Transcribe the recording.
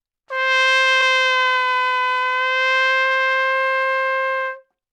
(no speech)